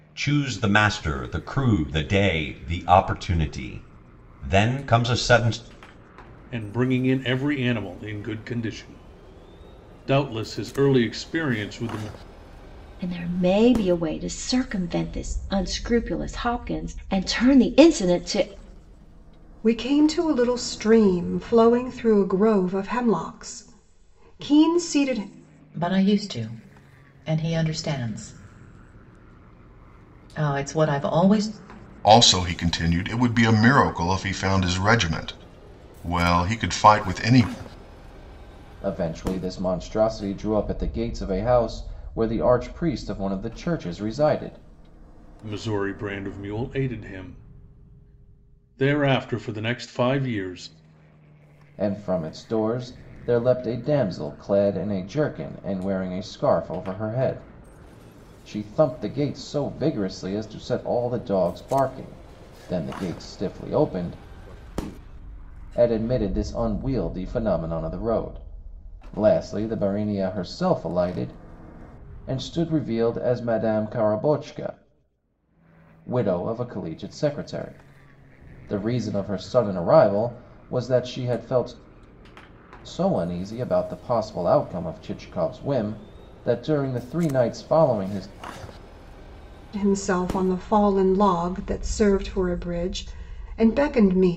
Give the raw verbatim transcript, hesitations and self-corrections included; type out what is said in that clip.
Choose the master, the crew, the day, the opportunity. Then comes a sudden... and bringing in every animal in good condition. Doubtless his early experience with them... And there may be a way to circumvent this unscrupulous Hopkins and turn the incident to... We came to a little stream flowing through a grove of hemlocks. Keen seated... But I used to, and he understands. Oh, it's what I've always... Also, he continued, it would be a miracle if he found his regiment. Well, he could fight with any... Eventually, this monstrosity drew up at the gates of a house where the archpriest of one of the churches resided. The Missouri brand of mule aided him. Thereafter, for the next five years... And from its doors there leapt a damsel clad in a jerkin and wearing a scarf over her head. She thumped the gates so vigorously as to set all the dogs barking. Then the gates stiffly opened and admitted this unwieldy phenomenon of the road. Lastly, the Barinia herself alighted and stood revealed as Madame Karabochka, widow of a collegiate secretary. The reason of her sudden arrival was that she had felt so uneasy about the possible outcome of Chichikov's whim that during the three nights following his himself on the fallen log that served for a bridge and beckoned me